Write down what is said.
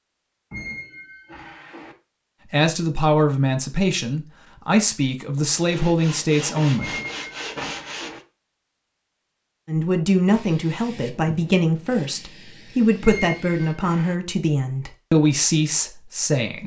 As to the power of emancipation, I speak of the slaveholding states only. And would do nothing to help it by beginning first. He would put that burden upon her to the end. Till we cease saying.